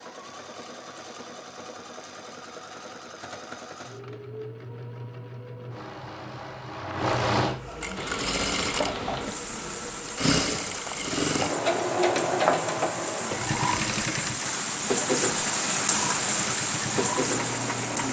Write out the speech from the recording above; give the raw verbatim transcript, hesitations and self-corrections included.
(no speech)